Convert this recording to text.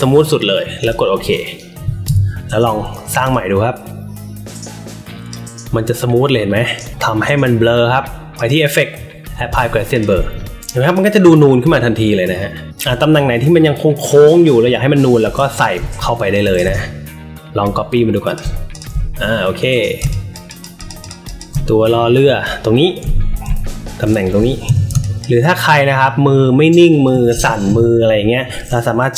สมูทสุดเลยแล้วกดโอเคแล้วลองสร้างใหม่ดูครับมันจะสมูทเลยเห็นไหมทำให้มันเบลอครับไปที่ Effect Apply Gradient Blur เห็นไหมครับมันก็จะดูนูนขึ้นมาทันทีเลยนะฮะตำแหน่งไหนที่มันยังโค้งอยู่เราอยากให้มันนูนแล้วก็ใส่เข้าไปได้เลยนะลอง Copy มาดูก่อนโอเคตัวล้อเรือตรงนี้ตำแหน่งตรงนี้หรือถ้าใครนะครับมือไม่นิ่งมือสั่นมืออะไรเงี้ยเราสามารถ